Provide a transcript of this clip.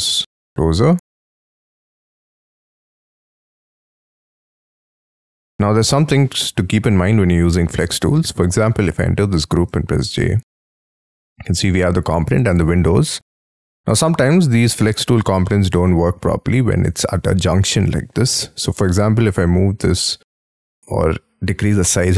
closer. Now there's some things to keep in mind when you're using flex tools. For example, if I enter this group and press J, you can see we have the component and the windows. Now sometimes these flex tool components don't work properly when it's at a junction like this. So for example, if I move this or decrease the size